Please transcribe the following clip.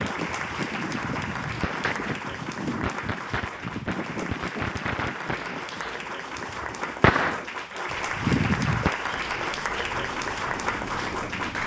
(no speech)